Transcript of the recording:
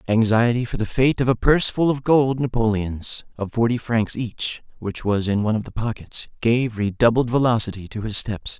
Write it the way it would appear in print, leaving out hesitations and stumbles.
Anxiety for the fate of a purse full of gold napoleons of 40 francs each, which was in one of the pockets, gave redoubled velocity to his steps.